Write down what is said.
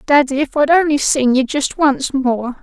Daddy, if I'd only seen you just once more.